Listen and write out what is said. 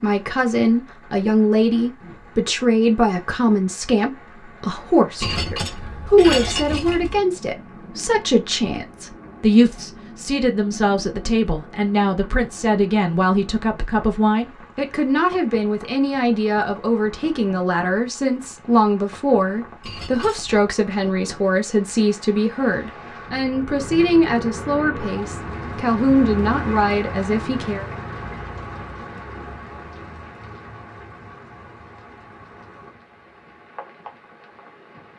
My cousin, a young lady, betrayed by a common scamp, a horse trader. Who would have said a word against it? Such a chance. The youths seated themselves at the table, and now the prince said again, while he took up the cup of wine, "It could not have been with any idea of overtaking the latter, since, long before, the hoof-strokes of Henry's horse had ceased to be heard, and proceeding at a slower pace, Calhoun did not ride as if he cared."